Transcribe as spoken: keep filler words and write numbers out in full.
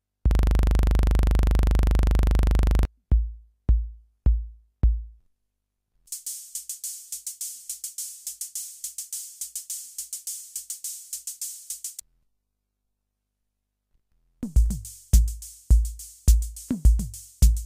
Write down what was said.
(no speech)